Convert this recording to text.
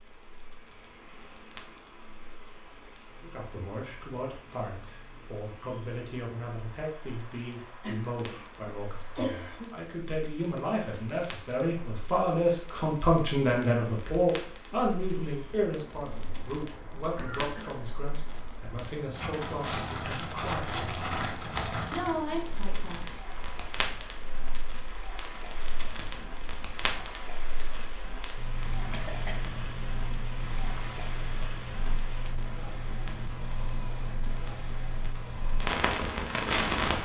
At the worst, Rod Fark, or probability of another healthy be remote by Rocke's. I could take a human life if necessary, with far less compunction than that of a poor, unreasoning, irresponsible brute. Weapon dropped from his grip, and my fingers folded off. No, I'm quite fine.